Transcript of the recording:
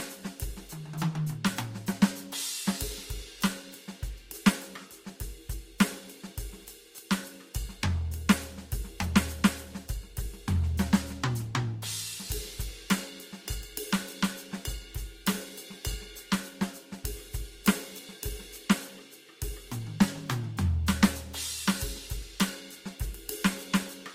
(no speech)